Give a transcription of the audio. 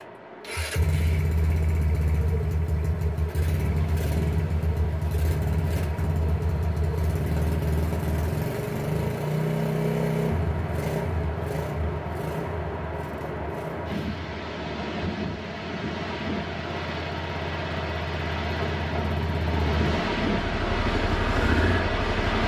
(no speech)